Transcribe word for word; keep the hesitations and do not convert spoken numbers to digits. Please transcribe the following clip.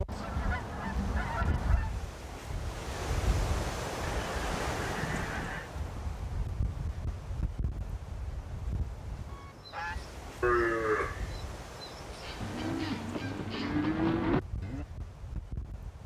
(no speech)